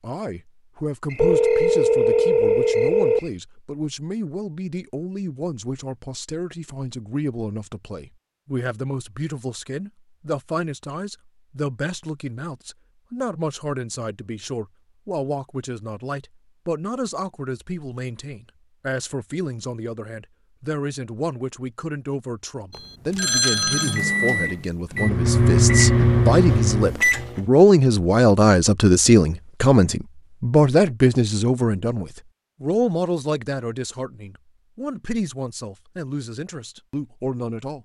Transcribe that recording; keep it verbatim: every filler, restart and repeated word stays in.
I, who have composed pieces for the keyboard which no one plays, but which may well be the only ones which our posterity finds agreeable enough to play. We have the most beautiful skin, the finest eyes, the best-looking mouths, not much heart inside to be sure, a walk which is not light, but not as awkward as people maintain. As for feelings, on the other hand, there isn't one which we couldn't over-trump. Then he began hitting his forehead again with one of his fists, biting his lip, rolling his wild eyes up to the ceiling, commenting, "But that business is over and done with. Role models like that are disheartening. One pities oneself and loses interest, or none at all.